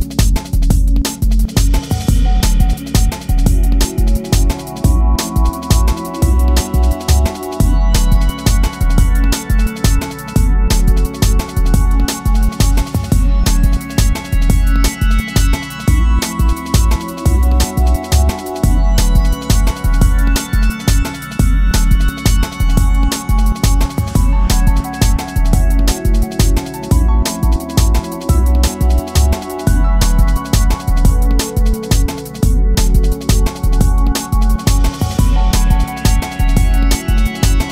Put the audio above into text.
(no speech)